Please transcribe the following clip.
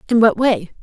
In what way?